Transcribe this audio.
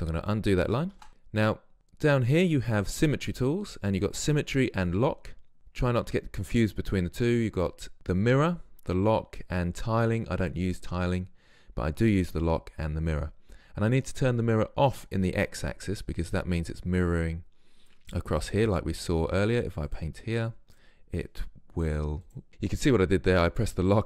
So I'm going to undo that line. Now, down here you have symmetry tools, and you've got symmetry and lock. Try not to get confused between the two. You've got the mirror, the lock, and tiling. I don't use tiling, but I do use the lock and the mirror. And I need to turn the mirror off in the x-axis because that means it's mirroring across here like we saw earlier. If I paint here, it will... You can see what I did there. I pressed the lock